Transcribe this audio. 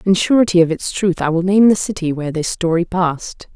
In surety of its truth I will name the city where this story passed.